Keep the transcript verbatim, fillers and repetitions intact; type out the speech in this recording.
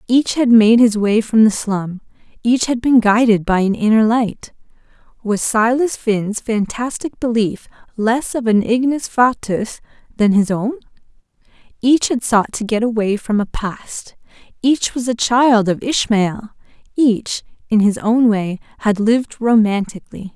Each had made his way from the slum. Each had been guided by an inner light. Was Silas Finn's fantastic belief less of an ignis fatuus than his own? Each had sought to get away from a past. Each was a child of Ishmael. Each, in his own way, had lived romantically.